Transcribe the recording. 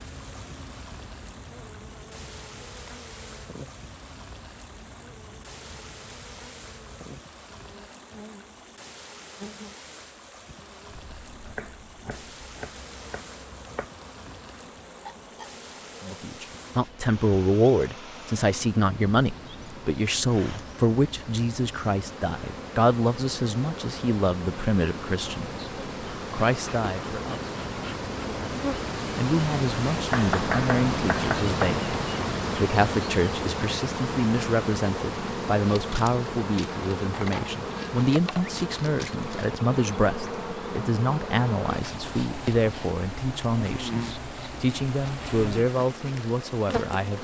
Not temporal reward, since I seek not your money, but your soul, for which Jesus Christ died. God loves us as much as he loved the primitive Christians. Christ died for us, and we have as much need of unerring teachers as they have. The Catholic Church is persistently misrepresented by the most powerful vehicle of information. When the infant seeks nourishment at its mother's breast, it does not analyze its food. Therefore, and teach all nations, teaching them to observe all things whatsoever I have